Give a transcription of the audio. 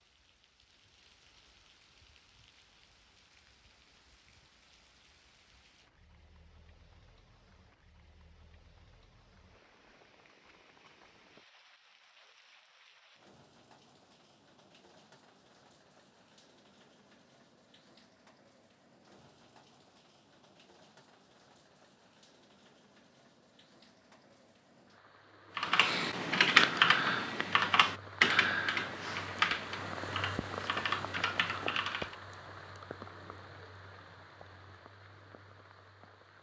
(no speech)